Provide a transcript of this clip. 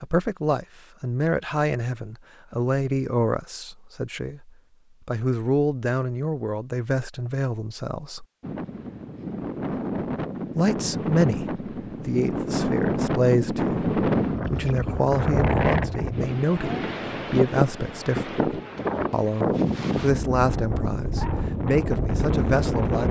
"A perfect life, and merit high in heaven, a Lady o'er us," said she, "by whose rule down in your world they vest and veil themselves." Lights many the eighth sphere displays to you, which in their quality and quantity may noted be of aspects different. Apollo, for this last emprise, make of me such a vessel of thy